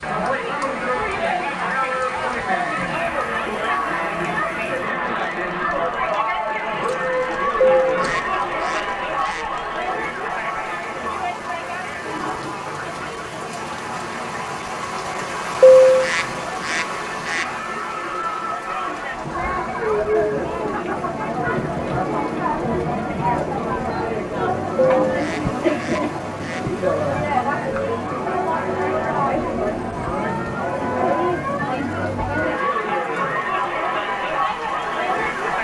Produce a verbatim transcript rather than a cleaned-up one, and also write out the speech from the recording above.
(no speech)